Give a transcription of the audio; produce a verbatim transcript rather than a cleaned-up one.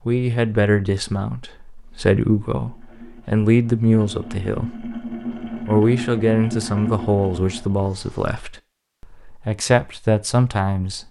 "We had better dismount," said Ugo, "and lead the mules up the hill, or we shall get into some of the holes which the balls have left. Except that sometimes